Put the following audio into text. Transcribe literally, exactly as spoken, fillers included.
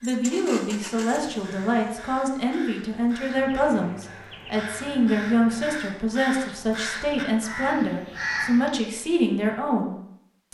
The view of these celestial delights caused envy to enter their bosoms, at seeing their young sister possessed of such state and splendor, so much exceeding their own.